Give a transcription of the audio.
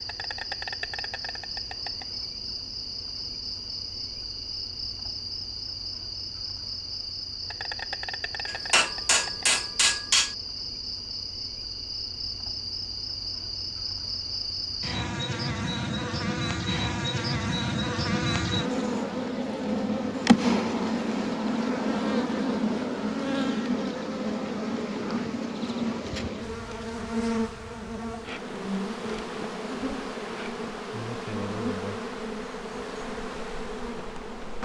(no speech)